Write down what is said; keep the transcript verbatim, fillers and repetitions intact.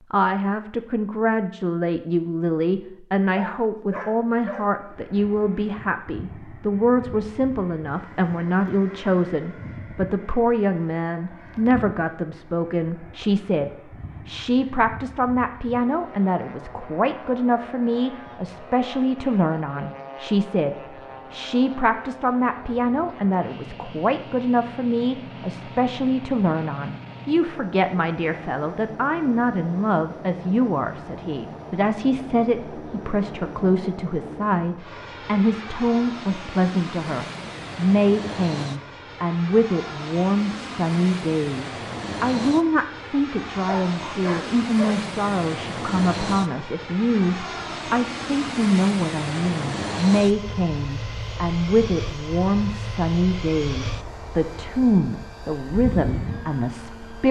I have to congratulate you, Lily, and I hope with all my heart that you will be happy." The words were simple enough and were not ill-chosen, but the poor young man never got them spoken. She said she practiced on that piano and that it was quite good enough for me, especially to learn on. She said she practiced on that piano and that it was quite good enough for me, especially to learn on. "You forget, my dear fellow, that I'm not in love as you are," said he. But as he said it, he pressed her closer to his side, and his tone was pleasant to her. May came, and with it warm, sunny days. "I will not think it dry and cool, even though sorrow should come upon us. If you, I think you know what I mean." May came, and with it warm, sunny days. The tune, the rhythm, and the